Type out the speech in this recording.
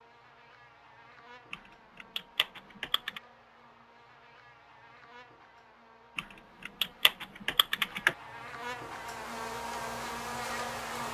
(no speech)